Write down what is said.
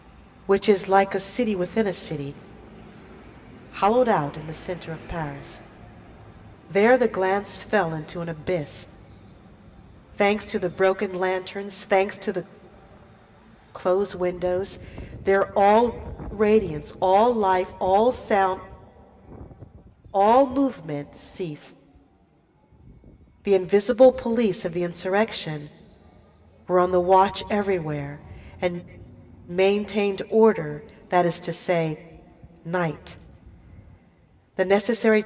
which is like a city within a city, hollowed out in the centre of Paris. There the glance fell into an abyss. Thanks to the broken lanterns, thanks to the closed windows, there all radiance, all life, all sound, all movement ceased. The invisible police of the insurrection were on the watch everywhere, and maintained order, that is to say, night. The necessary